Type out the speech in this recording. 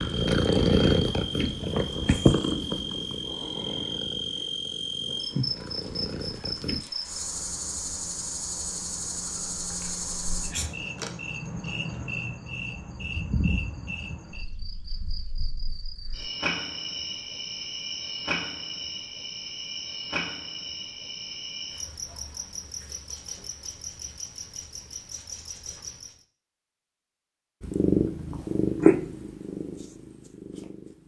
(no speech)